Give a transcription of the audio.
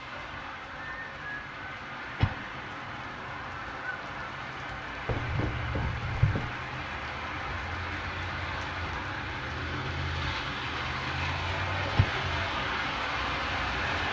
(no speech)